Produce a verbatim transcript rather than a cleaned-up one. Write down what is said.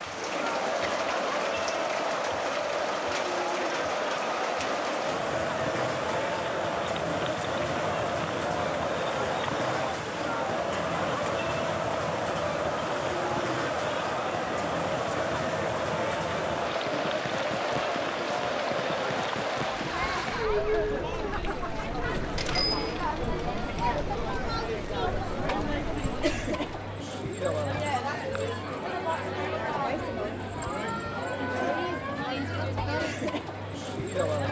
(no speech)